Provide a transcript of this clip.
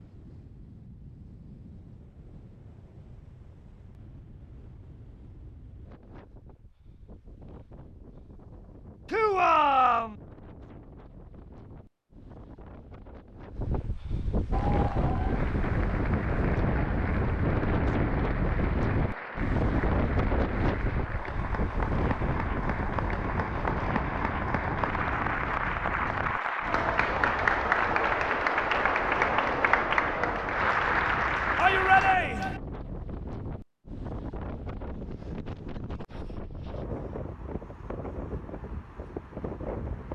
(no speech)